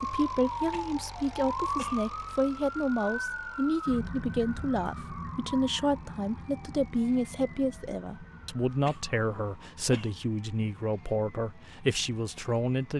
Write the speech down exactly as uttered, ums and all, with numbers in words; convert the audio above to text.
The people hearing him speak out of his neck, for he had no mouth, immediately began to laugh, which in a short time led to their being as happy as ever. "Would not tear her," said the huge Negro porter, "if she was thrown into